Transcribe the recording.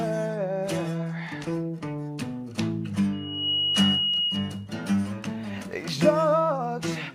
(no speech)